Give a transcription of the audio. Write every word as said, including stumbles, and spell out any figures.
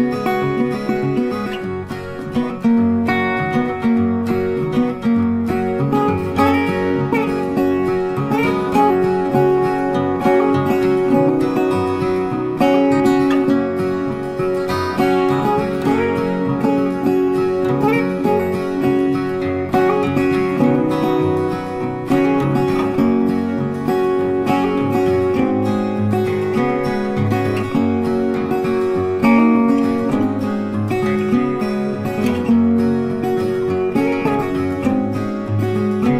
(no speech)